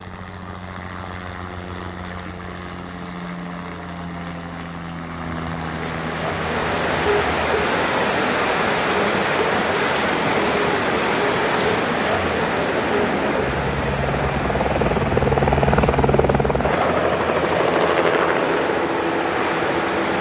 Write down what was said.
(no speech)